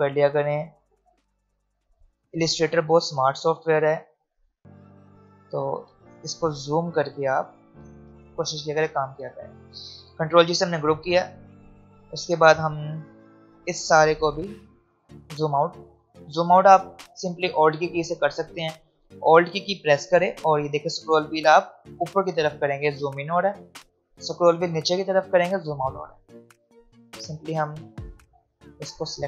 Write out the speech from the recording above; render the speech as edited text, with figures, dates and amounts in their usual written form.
कर लिया करें। इलिस्ट्रेटर बहुत स्मार्ट सॉफ्टवेयर है, तो इसको जूम करके आप कोशिश किया करें काम किया करें। कंट्रोल जी से हमने ग्रुप किया, उसके बाद हम इस सारे को भी जूम आउट आप सिंपली ऑल्ट की से कर सकते हैं। ऑल्ट की प्रेस करें और ये देखिए स्क्रॉल व्हील आप ऊपर की तरफ करेंगे जूम इन हो रहा है, स्क्रॉल व्हील नीचे की तरफ करेंगे जूम आउट हो रहा है। सिंपली हम इसको